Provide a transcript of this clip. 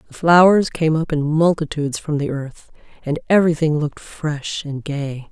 The flowers came up in multitudes from the earth, and everything looked fresh and gay.